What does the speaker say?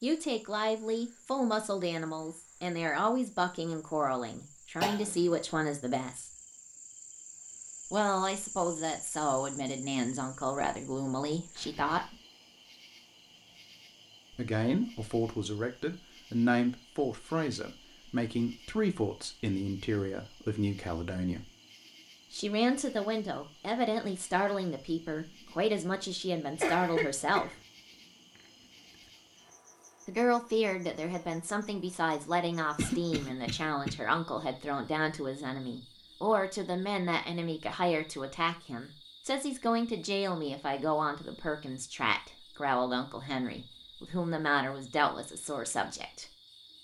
You take lively, full-muscled animals, and they are always bucking and quarreling, trying to see which one is the best. Well, I suppose that's so, admitted Nan's uncle rather gloomily, she thought. Again, a fort was erected and named Fort Fraser, making 3 forts in the interior of New Caledonia. She ran to the window, evidently startling the peeper quite as much as she had been startled herself. The girl feared that there had been something besides letting off steam in the challenge her uncle had thrown down to his enemy, or to the men that enemy could hire to attack him. "Says he's going to jail me if I go on to the Perkins Tract," growled Uncle Henry, with whom the matter was doubtless a sore subject.